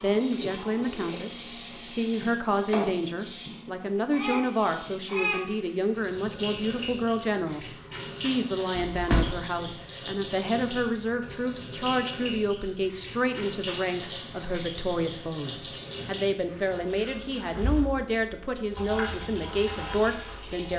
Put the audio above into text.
Then Jacqueline the Countess, seeing her causing danger, like another Joan of Arc, though she was indeed a younger and much more beautiful girl general, seized the lion banner of her house, and at the head of her reserve troops charged through the open gate straight into the ranks of her victorious foes. Had they been fairly mated, he had no more dared to put his nose within the gates of Dort than